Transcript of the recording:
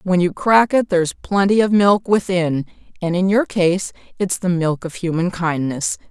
When you crack it, there's plenty of milk within, and in your case, it's the milk of human kindness.